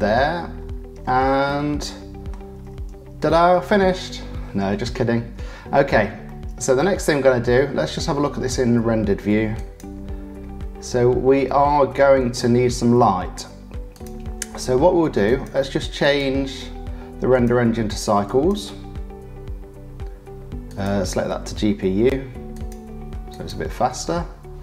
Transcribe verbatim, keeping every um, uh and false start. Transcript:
there, and ta-da, finished. No, just kidding. Okay, so the next thing I'm going to do, let's just have a look at this in rendered view. So we are going to need some light. So what we'll do, let's just change the render engine to cycles. Uh, select that to G P U, so it's a bit faster.